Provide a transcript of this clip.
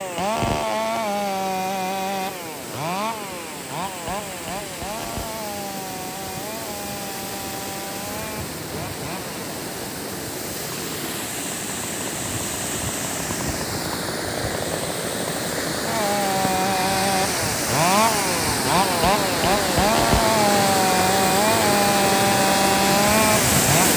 (no speech)